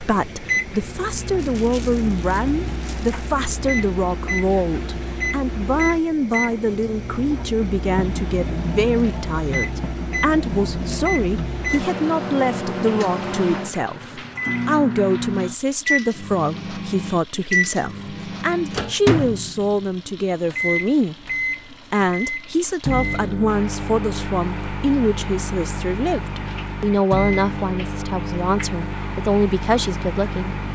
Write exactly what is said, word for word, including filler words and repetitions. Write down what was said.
But the faster the Wolverine ran, the faster the rock rolled, and by and by the little creature began to get very tired, and was sorry he had not left the rock to itself. "I'll go to my sister the frog," he thought to himself, "and she will sew them together for me." And he set off at once for the swamp in which his sister lived. We know well enough why Missus Tubbs wants her. It's only because she's good looking.